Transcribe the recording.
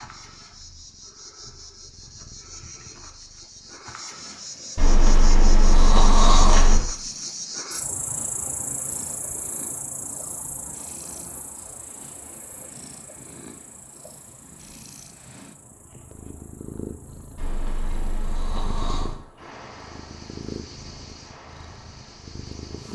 (no speech)